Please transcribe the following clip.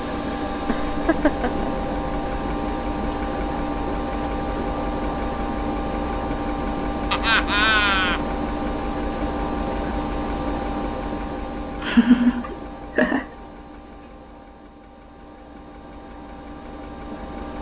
(no speech)